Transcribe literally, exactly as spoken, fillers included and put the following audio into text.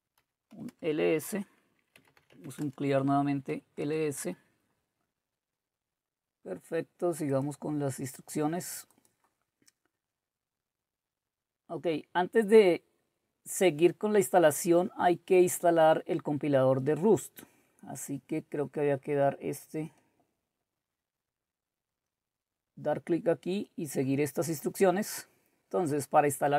un L S, uso un clear nuevamente L S. Perfecto, sigamos con las instrucciones. Ok, antes de seguir con la instalación hay que instalar el compilador de Rust, así que creo que voy a quedar este, dar clic aquí y seguir estas instrucciones. Entonces, para instalar